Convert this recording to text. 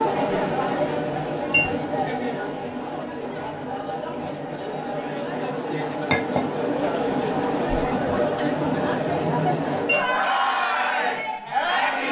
(no speech)